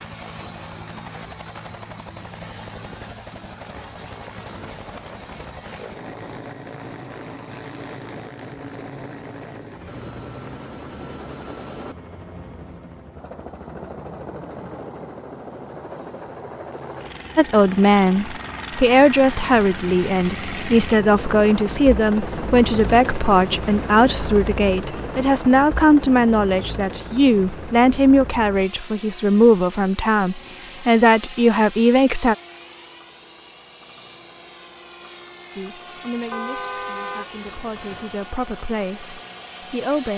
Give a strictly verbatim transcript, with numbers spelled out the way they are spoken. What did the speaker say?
That old man. Pierre dressed hurriedly and, instead of going to see them, went to the back porch and out through the gate. It has now come to my knowledge that you lent him your carriage for his removal from town, and that you have even accepted on the magnificence of having deported to the proper place. He opened